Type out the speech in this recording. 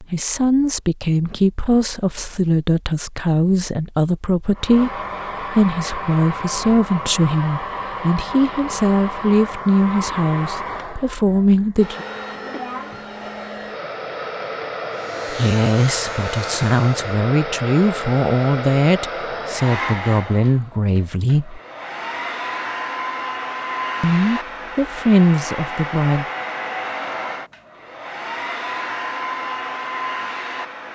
His sons became keepers of Philodotus' cows and other property, and his wife a servant to him, and he himself lived near his house, performing the duty. "Yes, but it sounds very true for all that," said the goblin gravely. The friends of the bride